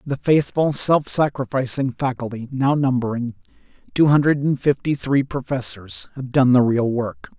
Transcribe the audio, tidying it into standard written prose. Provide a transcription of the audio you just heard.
The faithful, self-sacrificing faculty, now numbering 253 professors, have done the real work.